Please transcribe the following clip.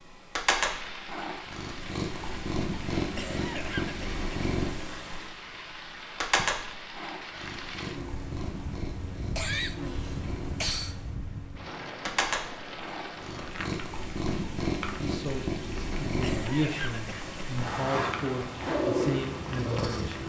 So reassuring and calls for the same admiration.